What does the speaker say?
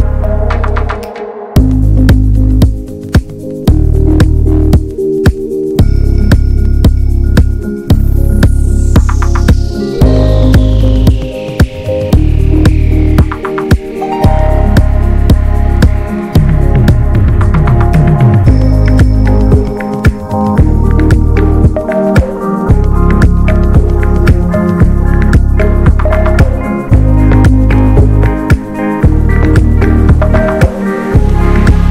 (no speech)